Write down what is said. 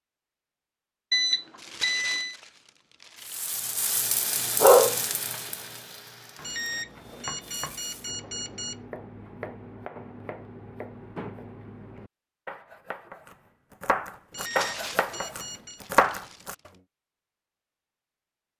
(no speech)